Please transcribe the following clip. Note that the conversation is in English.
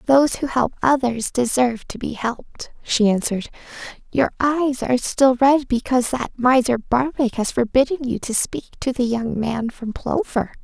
Those who help others deserve to be helped, she answered. Your eyes are still red because that miser Barwick has forbidden you to speak to the young man from Plover.